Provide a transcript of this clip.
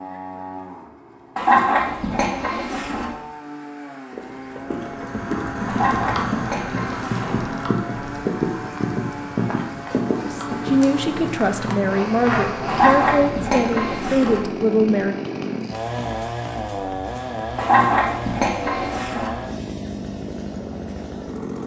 She knew she could trust Mary Margaret, careful, steady, prudent little Mary.